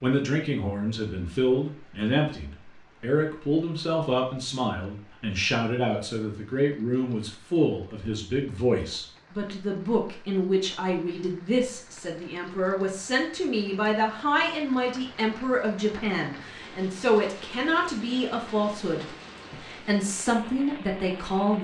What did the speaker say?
When the drinking horns had been filled and emptied, Eric pulled himself up and smiled and shouted out so that the great room was full of his big voice. "But the book in which I read this," said the emperor, "was sent to me by the high and mighty Emperor of Japan, and so it cannot be a falsehood. And something that they call